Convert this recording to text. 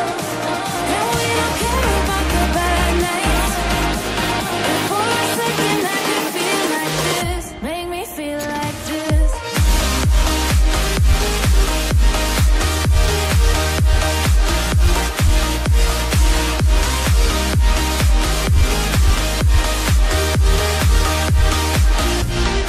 (no speech)